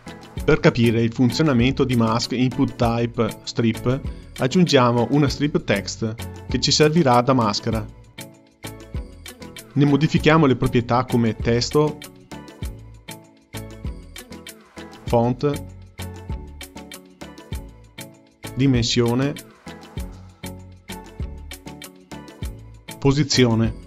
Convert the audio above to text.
Per capire il funzionamento di Mask Input Type Strip, aggiungiamo una strip text che ci servirà da maschera. Ne modifichiamo le proprietà come testo, font, dimensione, posizione.